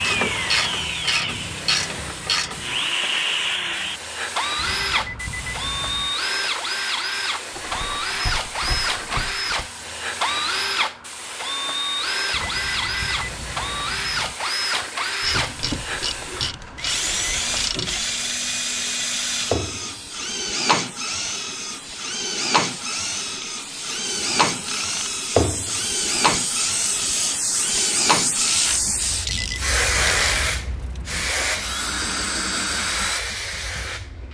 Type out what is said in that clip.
(no speech)